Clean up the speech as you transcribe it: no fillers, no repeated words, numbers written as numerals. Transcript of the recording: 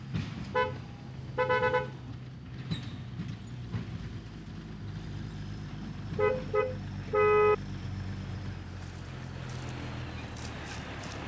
(no speech)